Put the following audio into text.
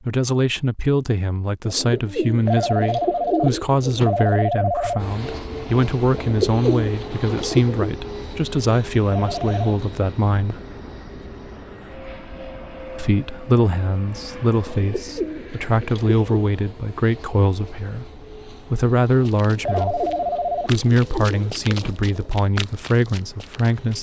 Their desolation appealed to him like the sight of human misery, whose causes are varied and profound. He went to work in his own way because it seemed right, just as I feel I must lay hold of that mine. Feet, little hands, little face, attractively overweighted by great coils of hair, with a rather large mouth, whose mere parting seemed to breathe upon you the fragrance of frankness